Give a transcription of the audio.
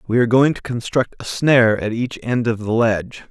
We are going to construct a snare at each end of the ledge.